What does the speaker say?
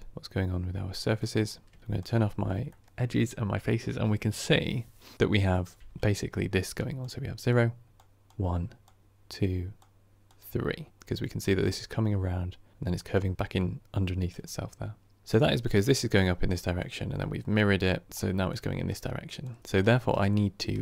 what's going on with our surfaces. I'm going to turn off my edges and my faces, and we can see that we have basically this going on. So we have 0, 1, 2, 3, because we can see that this is coming around and then it's curving back in underneath itself there. So that is because this is going up in this direction and then we've mirrored it, so now it's going in this direction. So therefore I need to